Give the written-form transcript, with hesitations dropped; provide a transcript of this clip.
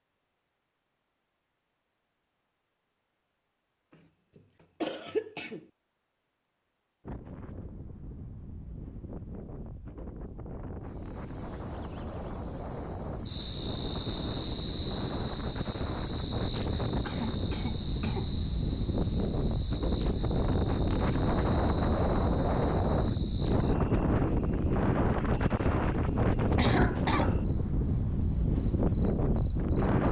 (no speech)